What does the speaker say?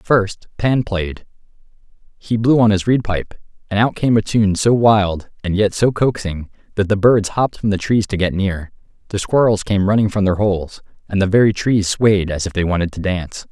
First, Pan played. He blew on his reed pipe, and out came a tune so wild and yet so coaxing that the birds hopped from the trees to get near. The squirrels came running from their holes, and the very trees swayed as if they wanted to dance.